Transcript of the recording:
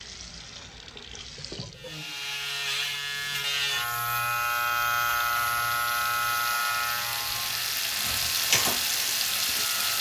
(no speech)